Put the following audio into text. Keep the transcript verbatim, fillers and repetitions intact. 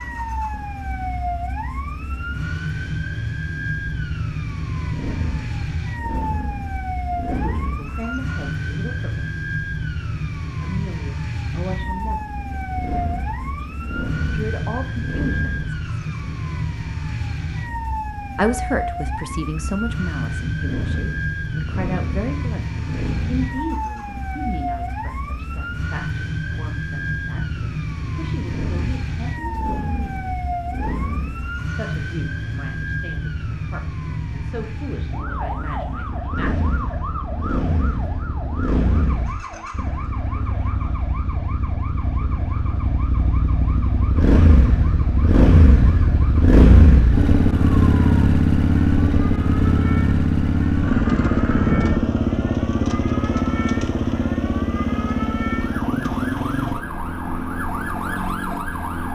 I was hurt with perceiving so much malice in human shape, and cried out very bluntly, "Indeed, lady, you need not express such satisfaction in form such as that, for she was really as handsome as gold. Such a view from my understanding to my heart, and so foolishly that I imagine I can be mastered."